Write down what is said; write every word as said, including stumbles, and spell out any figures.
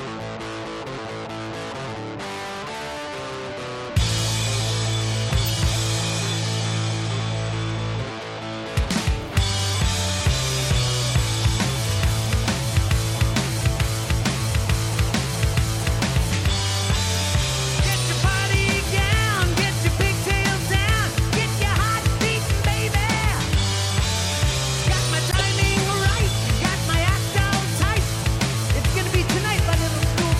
(no speech)